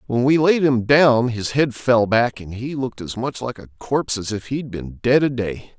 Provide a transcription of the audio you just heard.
When we laid him down, his head fell back, and he looked as much like a corpse as if he'd been dead a day.